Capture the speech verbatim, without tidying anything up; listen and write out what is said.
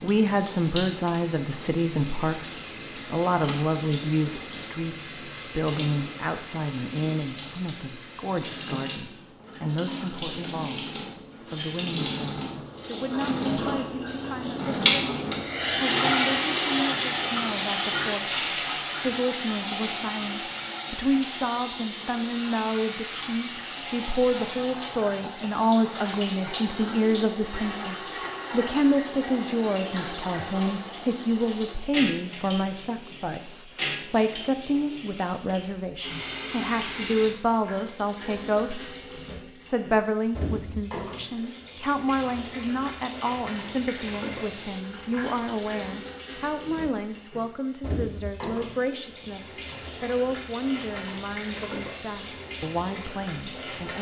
We had some bird's eyes of the cities and parks, a lot of lovely views of streets, buildings, outside and in, and some of those gorgeous gardens. And most important of all, of the women we saw. It would not surprise you this time of victory. As soon as you can make it smell about the fort. His listeners were silent. Between sobs and feminine malediction, she poured the whole story in all its ugliness into the ears of the princess. The candlestick is yours, Miss Telephone, if you will repay me for my sacrifice by accepting it without reservation. It has to do with Baldos, I'll take oath, said Beverly with conviction. Count Marlanx is not at all in sympathy with him, you are aware. Count Marlanx welcomed his visitors with a graciousness that awoke wonder in the minds of the staff. The wide plains and